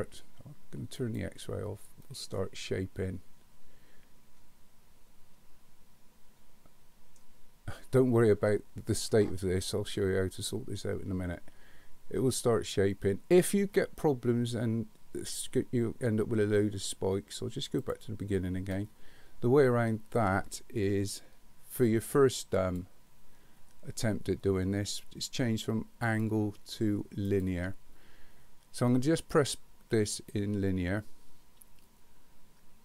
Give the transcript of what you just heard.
I'm going to turn the X-ray off. We'll start shaping. Don't worry about the state of this. I'll show you how to sort this out in a minute. It will start shaping. If you get problems and you end up with a load of spikes, I'll just go back to the beginning again. The way around that is, for your first attempt at doing this, it's changed from angle to linear. So I'm going to just press this in linear.